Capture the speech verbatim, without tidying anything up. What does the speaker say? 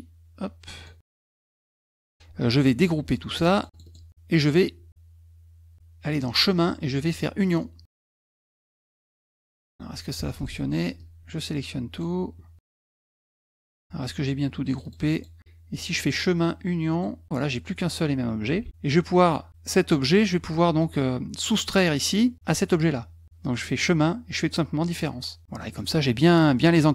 Hop. Je vais dégrouper tout ça, et je vais aller dans chemin, et je vais faire union. Alors, est-ce que ça va fonctionner? Je sélectionne tout. Alors, est-ce que j'ai bien tout dégroupé? Et si je fais chemin, union, voilà, j'ai plus qu'un seul et même objet. Et je vais pouvoir, cet objet, je vais pouvoir donc euh, soustraire ici à cet objet-là. Donc je fais chemin, et je fais tout simplement différence. Voilà, et comme ça, j'ai bien, bien les